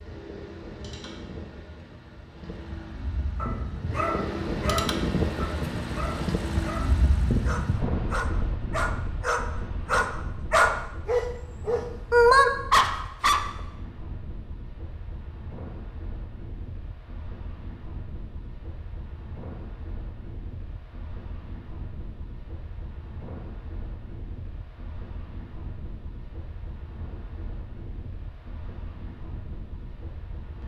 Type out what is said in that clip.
(no speech)